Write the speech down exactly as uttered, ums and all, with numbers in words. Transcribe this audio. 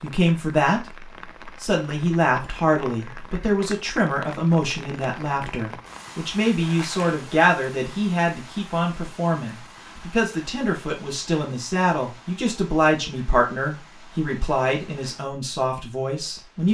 You came for that?" Suddenly he laughed heartily, but there was a tremor of emotion in that laughter, which maybe you sort of gathered that he had to keep on performing. Because the tenderfoot was still in the saddle. "You just obliged me, partner," he replied in his own soft voice. "When you